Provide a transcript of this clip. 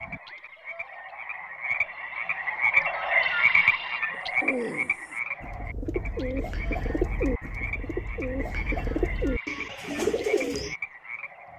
(no speech)